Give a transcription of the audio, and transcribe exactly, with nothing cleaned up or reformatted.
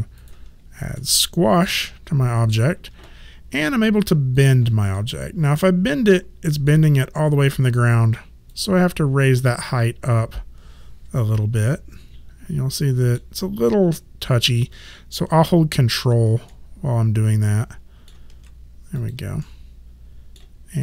add squash to my object, and I'm able to bend my object. Now if I bend it, it's bending it all the way from the ground, so I have to raise that height up a little bit. And you'll see that it's a little touchy, so I'll hold control while I'm doing that. There we go.